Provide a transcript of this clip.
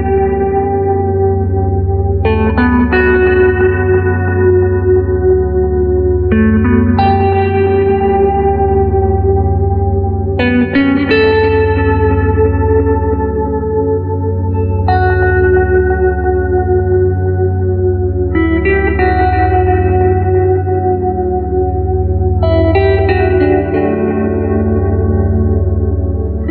(no speech)